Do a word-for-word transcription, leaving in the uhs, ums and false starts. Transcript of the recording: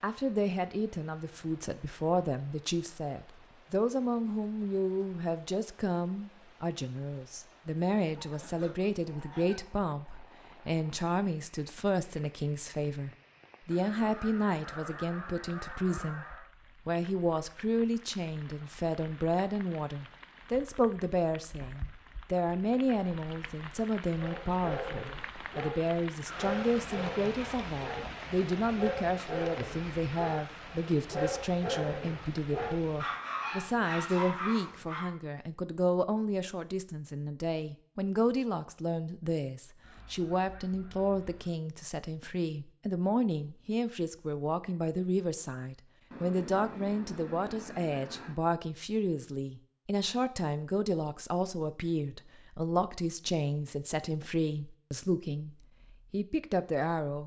After they had eaten of the food set before them, the chief said, "Those among whom you have just come are generous." The marriage was celebrated with great pomp, and Charming stood first in the King's favor. The unhappy Knight was again put into prison, where he was cruelly chained and fed on bread and water. Then spoke the Bear, saying, "There are many animals and some of them are powerful, but the Bear is the strongest and greatest of all. They do not look carefully at the things they have, but give to the stranger and pity the poor. Besides, they were weak for hunger and could go only a short distance in a day." When Goldilocks learned this, she wept and implored the King to set him free. In the morning he and Frisk were walking by the river side, when the dog ran to the water's edge, barking furiously. In a short time Goldilocks also appeared, unlocked his chains, and set him free. He was looking. He picked up the arrow,